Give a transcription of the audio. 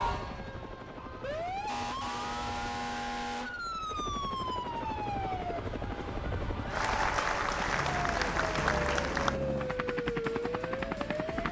(no speech)